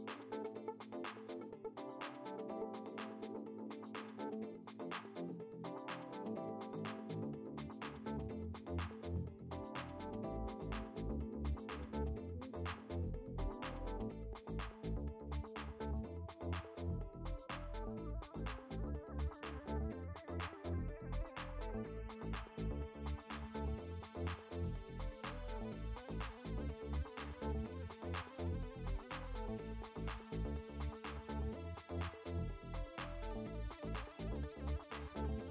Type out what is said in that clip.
(no speech)